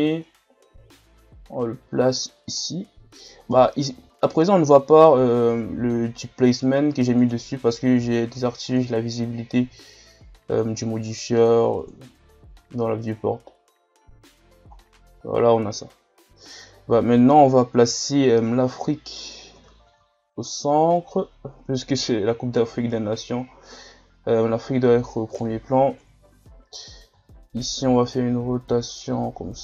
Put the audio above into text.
On le place ici. Bah, ici, à présent, on ne voit pas le type placement que j'ai mis dessus parce que j'ai désactivé la visibilité du modifieur dans la viewport. Voilà, on a ça. Bah, maintenant, on va placer l'Afrique au centre, puisque c'est la Coupe d'Afrique des Nations. L'Afrique doit être au premier plan. Ici, on va faire une rotation comme ça.